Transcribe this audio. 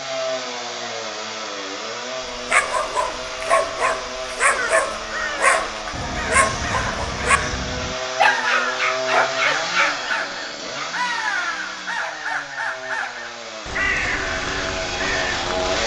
(no speech)